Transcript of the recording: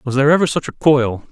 Was there ever such a coil?